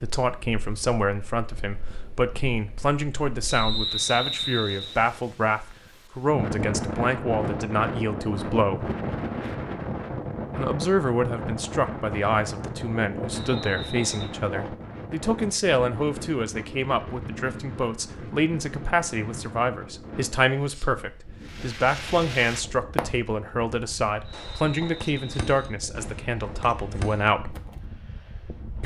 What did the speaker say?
The taunt came from somewhere in front of him, but Cain, plunging toward the sound with the savage fury of baffled wrath, groaned against a blank wall that did not yield to his blow. An observer would have been struck by the eyes of the two men who stood there facing each other. They took in sail and hove to as they came up with the drifting boats, laden to capacity with survivors. His timing was perfect. His back-flung hand struck the table and hurled it aside, plunging the cave into darkness as the candle toppled and went out.